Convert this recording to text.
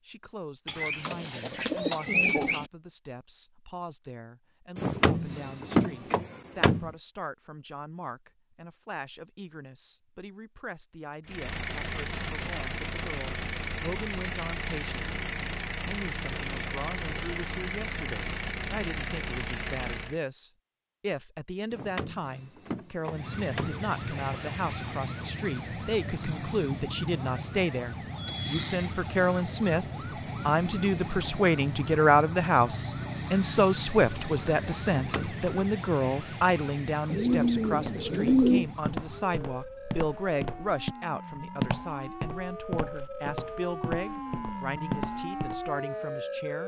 She closed the door behind him and, walking to the top of the steps, paused there and looked up and down the street. That brought a start from John Mark and a flash of eagerness, but he repressed the idea after a single glance at the girl. Logan went on patiently. "I knew something was wrong when Drew was here yesterday. I didn't think it was as bad as this." If, at the end of that time, Carolyn Smith did not come out of the house across the street, they could conclude that she did not stay there. "You send for Carolyn Smith. I'm to do the persuading to get her out of the house." And so swift was that descent that when the girl, idling down the steps across the street, came onto the sidewalk, Bill Gregg rushed out from the other side and ran toward her. "Asked Bill Gregg, grinding his teeth and starting from his chair.